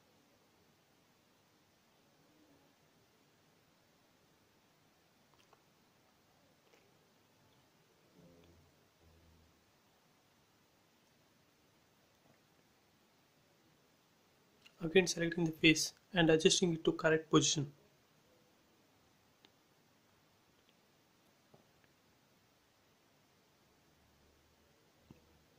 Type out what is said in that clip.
Again selecting the face and adjusting it to correct position.